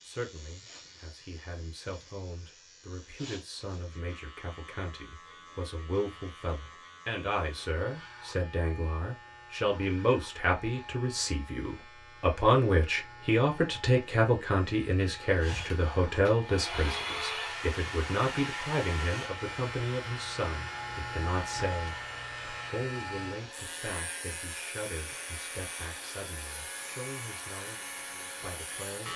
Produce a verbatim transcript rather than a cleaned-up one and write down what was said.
Certainly, as he had himself owned, the reputed son of Major Cavalcanti was a willful fellow. "And I, sir," said Danglars, "shall be most happy to receive you." Upon which he offered to take Cavalcanti in his carriage to the Hôtel des Princes, if it would not be depriving him of the company of his son. He cannot say, only relate the fact that he shuddered and stepped back suddenly, showing his knowledge by declaring